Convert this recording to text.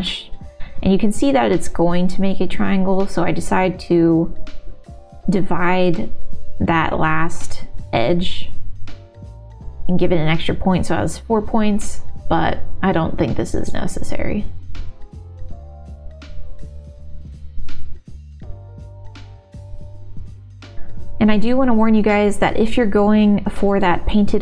and you can see that it's going to make a triangle, so I decide to divide that last edge and give it an extra point so it has 4 points, but I don't think this is necessary. And I do want to warn you guys that if you're going for that painted